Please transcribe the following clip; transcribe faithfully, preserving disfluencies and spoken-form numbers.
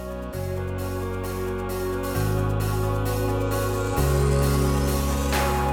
(no speech)